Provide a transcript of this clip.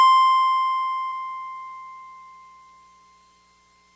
(no speech)